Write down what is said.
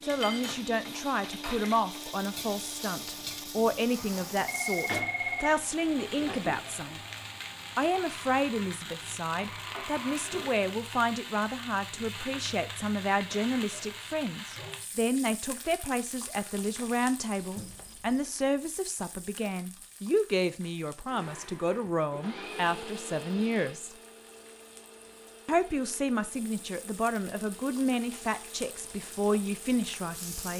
so long as you don't try to put them off on a false stunt or anything of that sort. They'll sling the ink about some. I am afraid, Elizabeth sighed, that Mr. Ware will find it rather hard to appreciate some of our journalistic friends. Then they took their places at the little round table, and the service of supper began. You gave me your promise to go to Rome after 7 years. I hope you'll see my signature at the bottom of a good many fat cheques before you finish writing plays.